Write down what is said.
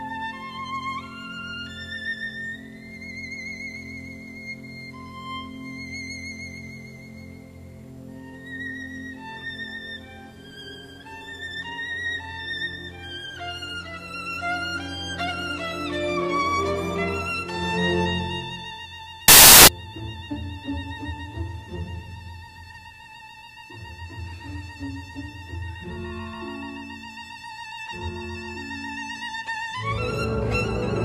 (no speech)